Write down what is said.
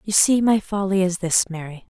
You see, my folly is this, Mary.